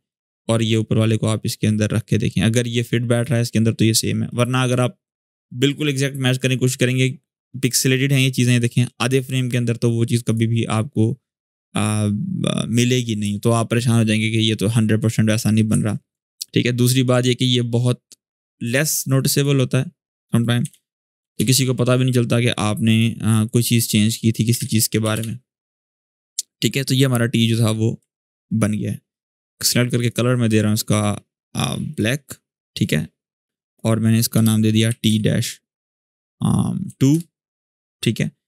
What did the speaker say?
और ये ऊपर वाले को आप इसके अंदर रख के देखें, अगर ये फिट बैठ रहा है इसके अंदर तो ये सेम है, वरना अगर आप बिल्कुल एग्जैक्ट मैच करने की कोशिश करेंगे, पिक्सेलेटेड हैं ये चीज़ें, देखें आधे फ्रेम के अंदर, तो वो चीज़ कभी भी आपको मिलेगी नहीं, तो आप परेशान हो जाएंगे कि ये तो 100% वैसा नहीं बन रहा। ठीक है, दूसरी बात ये कि ये बहुत लेस नोटिसेबल होता है समटाइम, तो किसी को पता भी नहीं चलता कि आपने कोई चीज़ चेंज की थी किसी चीज़ के बारे में। ठीक है, तो ये हमारा टी जो था वो बन गया है। सेलेक्ट करके कलर में दे रहा हूँ इसका ब्लैक। ठीक है, और मैंने इसका नाम दे दिया T-2। ठीक है,